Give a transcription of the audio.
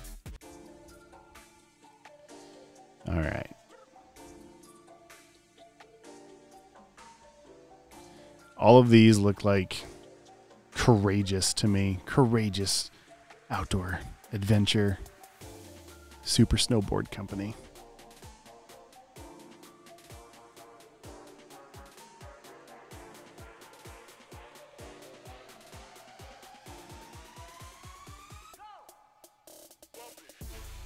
All right. All of these look like courageous to me. Courageous outdoor adventure. Super Snowboard Company.